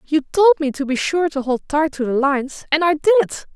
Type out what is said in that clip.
You told me to be sure to hold tight to the lines, and I did!